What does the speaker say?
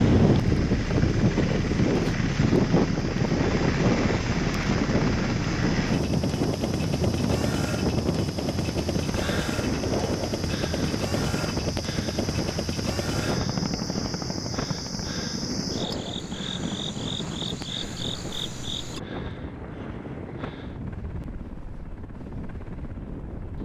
(no speech)